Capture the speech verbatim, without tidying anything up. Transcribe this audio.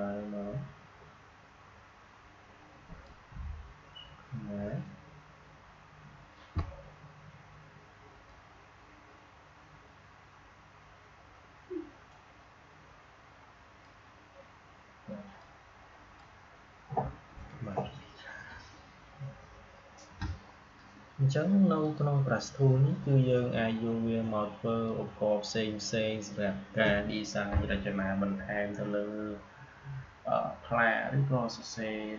Calma. Né? Chẳng nông trong prastu ní cứ dương ai vô viên một vơ ốp cọp xem xem rạp ca đi sang như là cho mà mình tham theo lư ở pla đứa con sẽ